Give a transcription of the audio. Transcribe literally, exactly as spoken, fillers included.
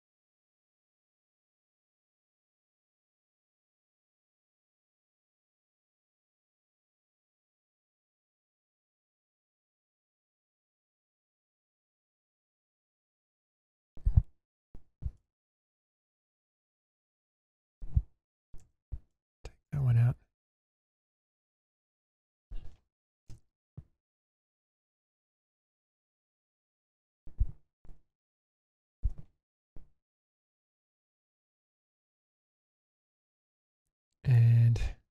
That one out. And